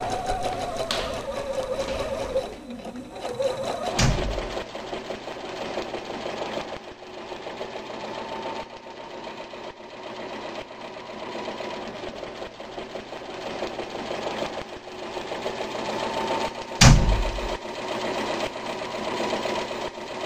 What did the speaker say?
(no speech)